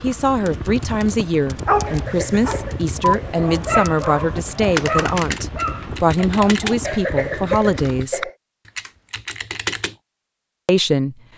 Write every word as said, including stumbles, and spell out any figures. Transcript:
He saw her three times a year, and Christmas, Easter, and midsummer brought her to stay with an aunt, brought him home to his people for holidays.